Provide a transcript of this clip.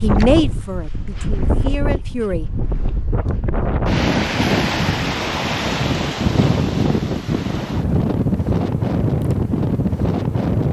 He made for it between fear and fury.